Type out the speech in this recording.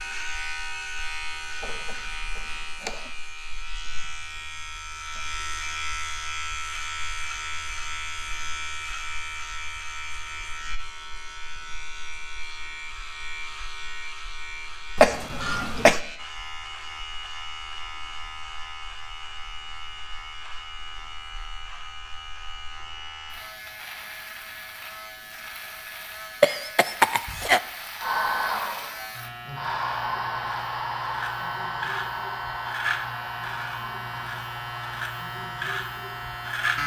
(no speech)